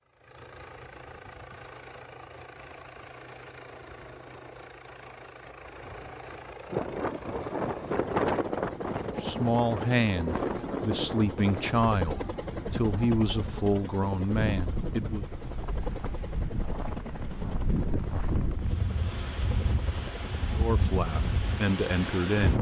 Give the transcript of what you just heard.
Small hand, the sleeping child, till he was a full-grown man. Door flap and entered in.